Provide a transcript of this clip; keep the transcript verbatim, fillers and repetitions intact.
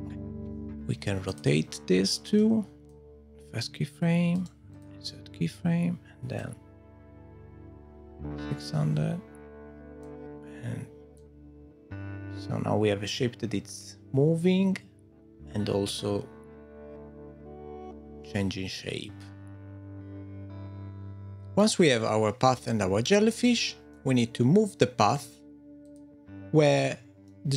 We can rotate this too. First keyframe, insert keyframe, and then six hundred. And so now we have a shape that it's moving and also changing shape. Once we have our path and our jellyfish, we need to move the path where the